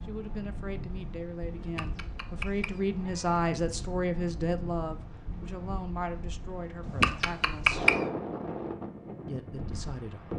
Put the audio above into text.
She would have been afraid to meet Déroulède again, afraid to read in his eyes that story of his dead love, which alone might have destroyed her present happiness. Yet it decided